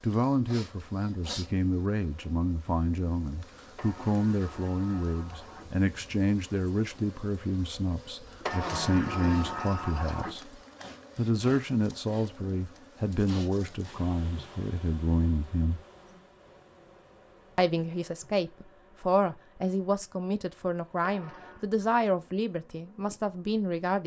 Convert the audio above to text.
To volunteer for Flanders became the rage among the fine gentlemen, who combed their flowing wigs and exchanged their richly perfumed snuffs at the St. James's Coffee House. The desertion at Salisbury had been the worst of crimes, for it had ruined him. Contriving his escape, for, as he was committed for no crime, the desire of liberty must have been regarded